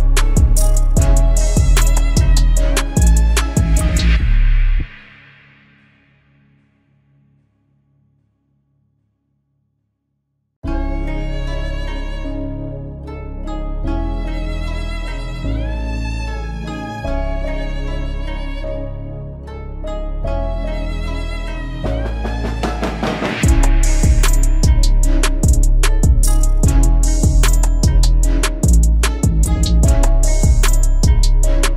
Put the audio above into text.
(no speech)